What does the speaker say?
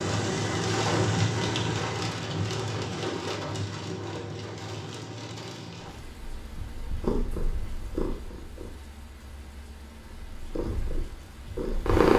(no speech)